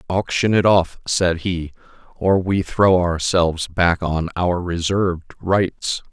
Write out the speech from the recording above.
"Auction it off," said he, "or we throw ourselves back on our reserved rights."